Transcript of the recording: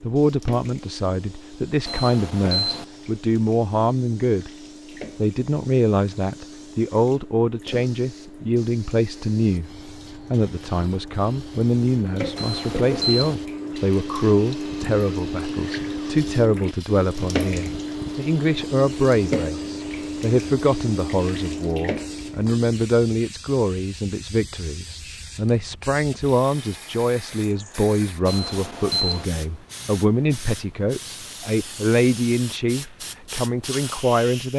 The War Department decided that this kind of nurse would do more harm than good. They did not realise that the old order changeth, yielding place to new, and that the time was come when the new nurse must replace the old. They were cruel, terrible battles, too terrible to dwell upon here. The English are a brave race. They had forgotten the horrors of war, and remembered only its glories and its victories, and they sprang to arms as joyously as boys run to a football game. A woman in petticoats, a lady-in-chief, coming to inquire into their